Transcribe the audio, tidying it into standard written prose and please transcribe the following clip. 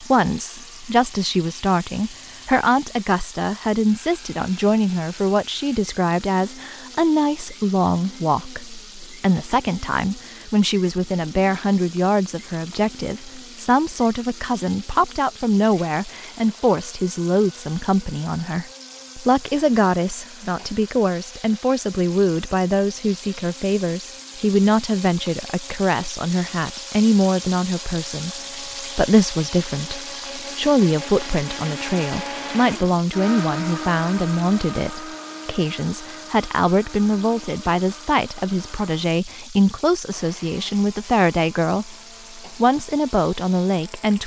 Once, just as she was starting, her Aunt Augusta had insisted on joining her for what she described as a nice long walk. And the second time, when she was within a bare 100 yards of her objective, some sort of a cousin popped out from nowhere and forced his loathsome company on her. Luck is a goddess, not to be coerced and forcibly wooed by those who seek her favors. He would not have ventured a caress on her hat any more than on her person, but this was different. Surely a footprint on a trail might belong to anyone who found and wanted it. Occasions had Albert been revolted by the sight of his protégé in close association with the Faraday girl. Once in a boat on the lake and